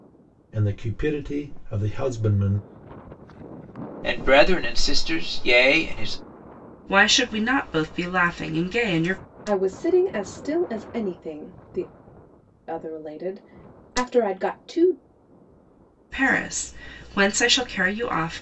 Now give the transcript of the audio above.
and the cupidity of the husbandman. And brethren and sisters, yea, and his... Why should we not both be laughing and gay in your... I was sitting as still as anything, the other related, after I'd got to Paris, whence I shall carry you off